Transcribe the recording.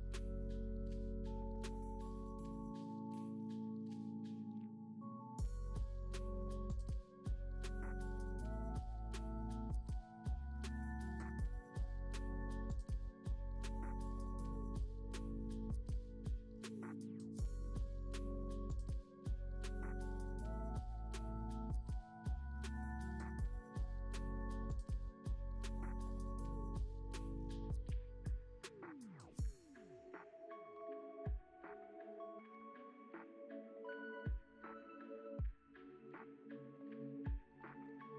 (no speech)